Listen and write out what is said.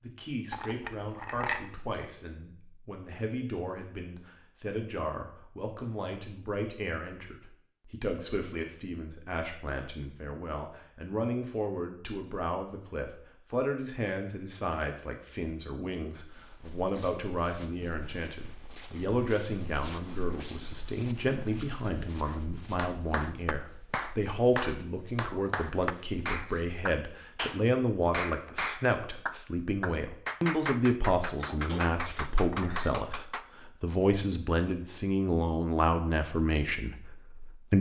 The key scraped round harshly twice, and when the heavy door had been set ajar, welcome light and bright air entered. He tugged swiftly at Stephen's ash plant in farewell, and running forward to a brow of the cliff, fluttered his hands at his sides like fins or wings of one about to rise in the air enchanted. A yellow dressing gown ungirdled was sustained gently behind him on the mild morning air. They halted, looking towards the blunt cape of Bray Head that lay on the water like the snout of a sleeping whale. Symbols of the apostles in the mass for Pope Marcellus. The voices blended, singing low in loud affirmation.